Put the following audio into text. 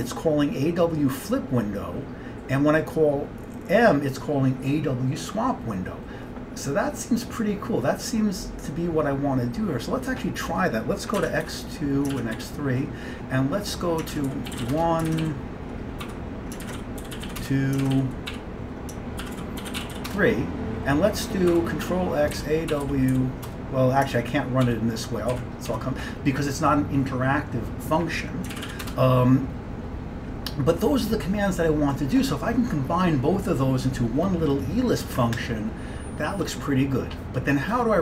it's calling AW flip window, and when I call M, it's calling AW swap window. So that seems pretty cool. That seems to be what I want to do here. So let's actually try that. Let's go to X2 and X3, and let's go to 1, 2, 3, and let's do Control X AW. Well, actually, I can't run it in this way. So I'll come because it's not an interactive function. But those are the commands that I want to do. So if I can combine both of those into one little eLisp function, that looks pretty good. But then how do I